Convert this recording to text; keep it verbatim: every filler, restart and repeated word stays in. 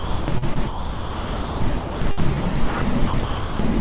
(no speech)